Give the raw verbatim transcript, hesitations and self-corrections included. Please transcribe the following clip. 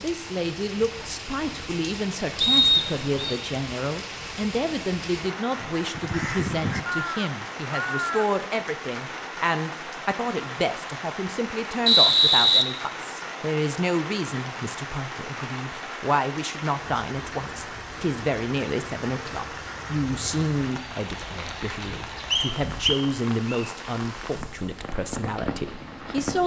This lady looked spitefully, even sarcastically at the general, and evidently did not wish to be presented to him. He has restored everything, and I thought it best to have him simply turned off without any fuss. There is no reason, Mister Parker agreed, why we should not dine at once. 'Tis very nearly seven o'clock. You seem, I declared bitterly, to have chosen the most unfortunate personality. He saw